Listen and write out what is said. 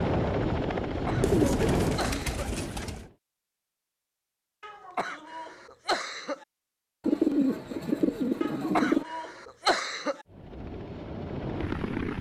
(no speech)